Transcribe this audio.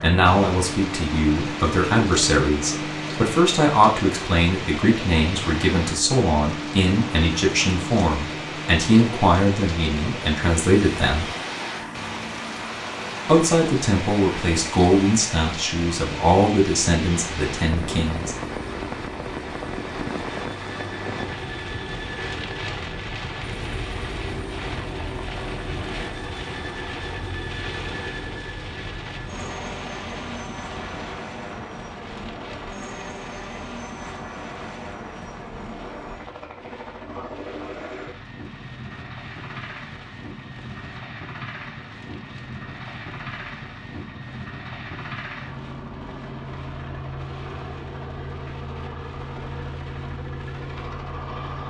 And now I will speak to you of their adversaries. But first I ought to explain that the Greek names were given to Solon in an Egyptian form, and he inquired their meaning and translated them. Outside the temple were placed golden statues of all the descendants of the 10 kings.